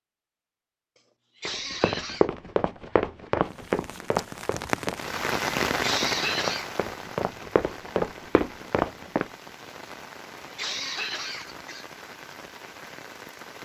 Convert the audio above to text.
(no speech)